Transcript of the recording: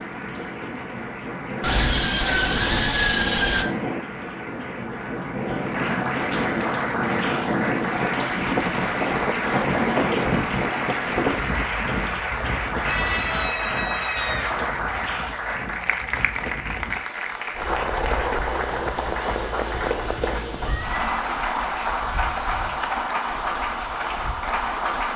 (no speech)